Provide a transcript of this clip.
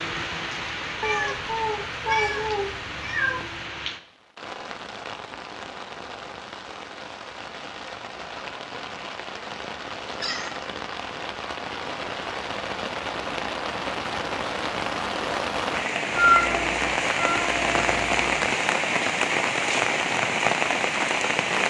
(no speech)